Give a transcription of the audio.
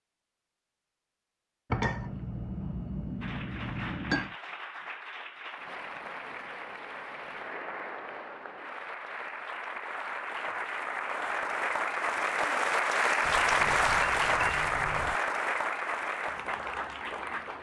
(no speech)